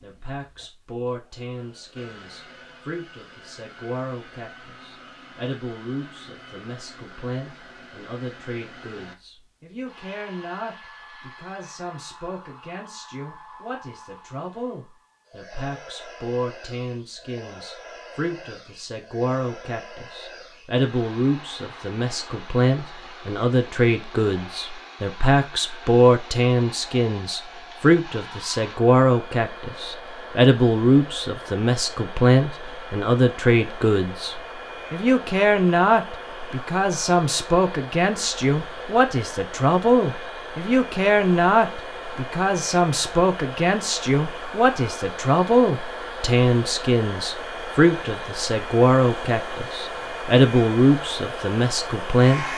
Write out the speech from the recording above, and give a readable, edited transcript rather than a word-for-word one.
Their packs bore tanned skins, fruit of the saguaro cactus, edible roots of the mescal plant, and other trade goods. If you care not, because some spoke against you, what is the trouble? Their packs bore tanned skins, fruit of the saguaro cactus, edible roots of the mescal plant, and other trade goods. Their packs bore tanned skins, fruit of the saguaro cactus, edible roots of the mescal plant, and other trade goods. If you care not, because some spoke against you, what is the trouble? If you care not, because some spoke against you, what is the trouble? Tanned skins, fruit of the saguaro cactus, edible roots of the mescal plant,